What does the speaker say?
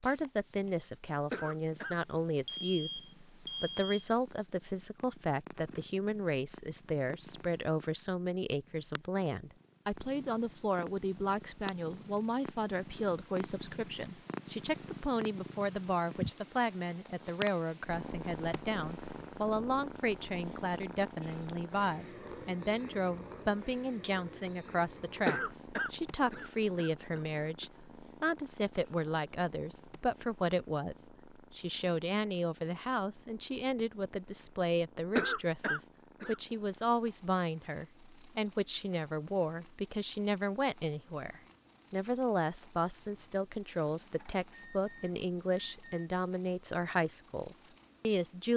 Part of the thinness of California is not only its youth, but the result of the physical fact that the human race is there spread over so many acres of land. I played on the floor with a black spaniel while my father appealed for a subscription. She checked the pony before the bar which the flagman at the railroad crossing had let down, while a long freight train clattered deafeningly by, and then drove bumping and jouncing across the tracks. She talked freely of her marriage, not as if it were like others, but for what it was. She showed Annie over the house, and she ended with a display of the rich dresses which he was always buying her, and which she never wore, because she never went anywhere. Nevertheless, Boston still controls the textbook in English and dominates our high schools. She is